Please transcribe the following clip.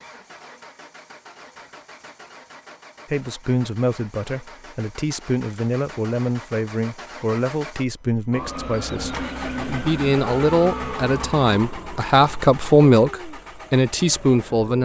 tablespoons of melted butter, and a teaspoon of vanilla or lemon flavoring, or a level teaspoon of mixed spices. Beat in a little at a time a half cupful milk and a teaspoonful of vanilla.